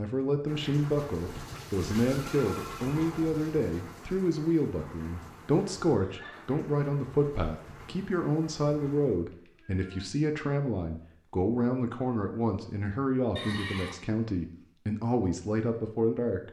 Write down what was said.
Never let the machine buckle. There was a man killed only the other day through his wheel buckling. Don't scorch, don't ride on the footpath, keep your own side of the road. And if you see a tram line, go around the corner at once and hurry off into the next county. And always light up before dark.